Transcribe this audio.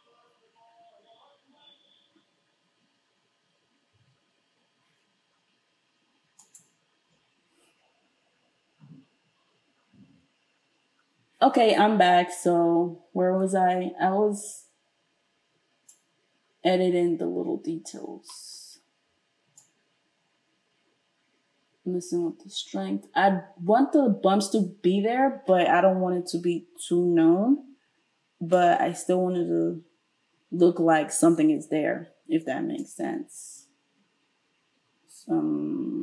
Okay, I'm back. So where was I? I was editing the little details. Messing with the strength. I want the bumps to be there, but I don't want it to be too known. But I still want it to look like something is there, if that makes sense.